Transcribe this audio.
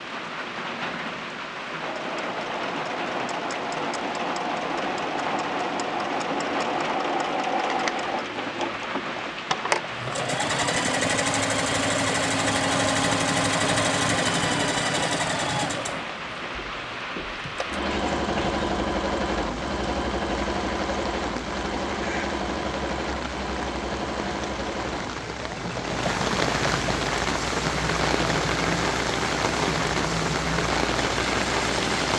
(no speech)